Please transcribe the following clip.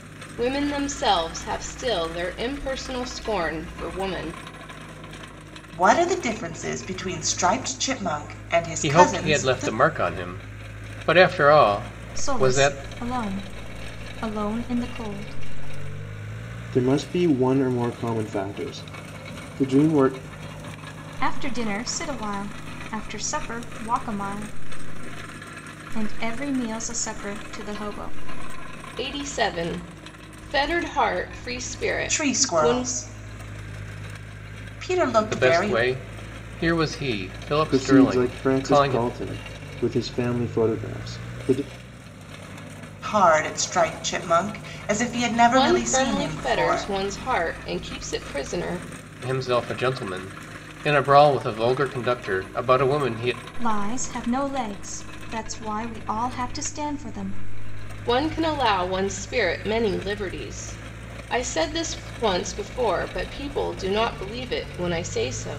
Women themselves have still their impersonal scorn for woman. What are the differences between Striped Chipmunk and his cousins? He hoped he had left a mark on him. But after all, was that... Alone in the cold. There must be one or more common factors. The dream worked. After dinner, sit a while. After supper, walk a mile. And every meal's a supper to the hobo. 87. Fettered heart, free spirit. Tree squirrels. Peter looked very... The best way? Here was he, Philip Sterling, like Francis Galton, with his family photographs. Hard at Striped Chipmunk, as if he had never really seen him before. One fetters one's heart and keeps it prisoner. Himself a gentleman, in a brawl with a vulgar conductor about a woman he... Lies have no legs. That's why we all have to stand for them. One can allow one's spirit many liberties. I said this once before, but people do not believe it when I say so.